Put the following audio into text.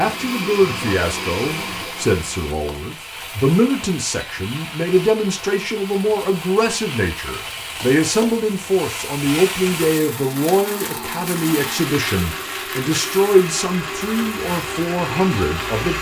After the bird fiasco, said Sir Walworth, the militant section made a demonstration of a more aggressive nature. They assembled in force on the opening day of the Royal Academy exhibition and destroyed some 300 or 400 of the